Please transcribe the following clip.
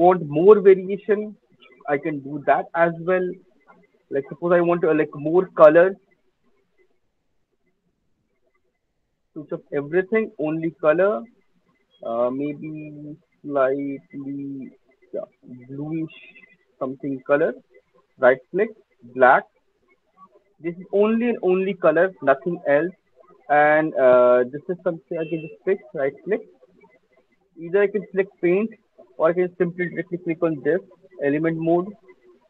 want more variation, I can do that as well. Like suppose I want to like more colors. Switch off everything, only color. Maybe slightly bluish something color. Right click, black. This is only and only color, nothing else. And this is something I can just fix. Right click. Either I can select paint or I can simply directly click on this element mode